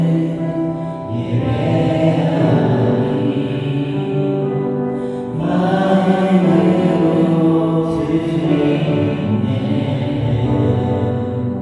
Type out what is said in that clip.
(no speech)